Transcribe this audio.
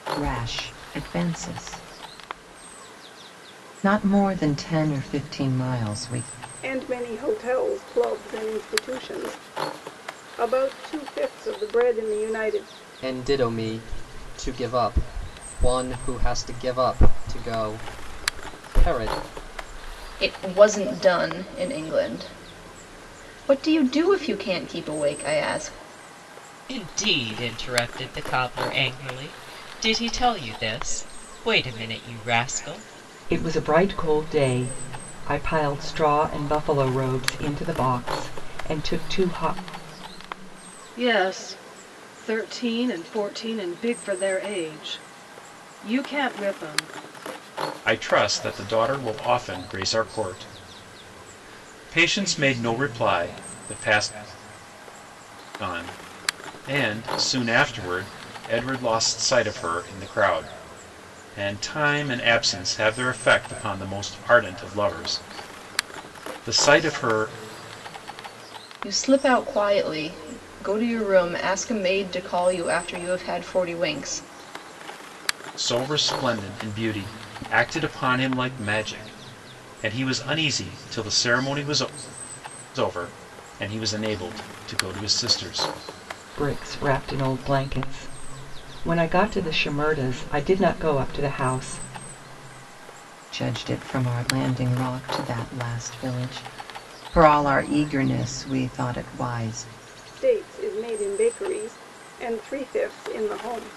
Rash advances. Not more than 10 or 15 miles and many hotels, clubs, and institutions. About 2/5 of the bread in the United. And ditto me, to give up. One who has to give up to go. Herod. It wasn't done in England. What do you do if you can't keep awake, I ask? Indeed, interrupted the cobbler angrily. Did he tell you this? Wait a minute, you rascal. It was a bright, cold day. I piled straw and buffalo robes into the box and took 2 hot... Yes, 13 and 14 and big for their age. You can't whip them. I trust that the daughter will often grace our court. Patience made no reply, but passed on, and soon afterward Edward lost sight of her in the crowd. And time and absence have their effect upon the most ardent of lovers. The sight of her... You slip out quietly, go to your room, ask a maid to call you after you have had 40 winks. So resplendent in beauty, acted upon him like magic, and he was uneasy till the ceremony was over, and he was enabled to go to his sister's. Bricks wrapped in old blankets. When I got to the Shimerdas, I did not go up to the house. Judged it from our landing rock to that last village. For all our eagerness, we thought it wise. Dates is made in bakeries, and 3/5 in the home.